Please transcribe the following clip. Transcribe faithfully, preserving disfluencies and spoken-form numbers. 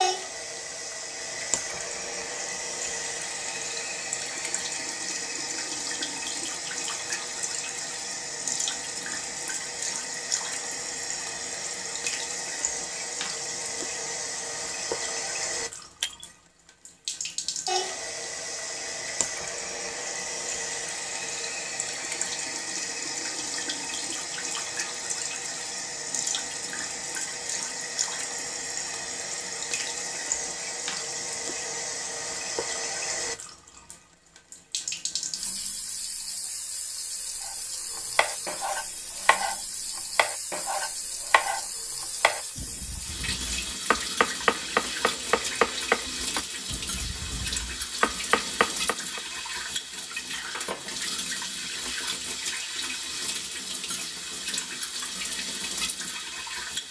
(no speech)